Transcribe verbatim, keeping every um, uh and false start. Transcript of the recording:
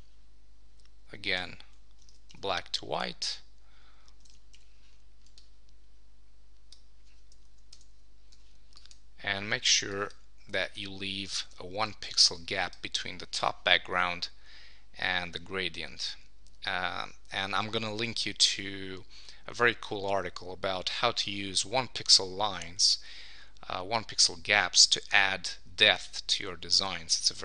Again, black to white. And make sure that you leave a one pixel gap between the top background and the gradient. Um, and I'm going to link you to a very cool article about how to use one pixel lines, uh, one pixel gaps to add depth to your designs. It's a